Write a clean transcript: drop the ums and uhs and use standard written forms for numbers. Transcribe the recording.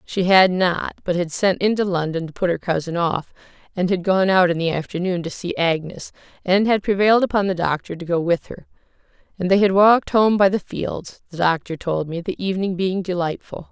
She had not, but had sent into London to put her cousin off, and had gone out in the afternoon to see Agnes, and had prevailed upon the doctor to go with her. And they had walked home by the fields, the doctor told me, the evening being delightful.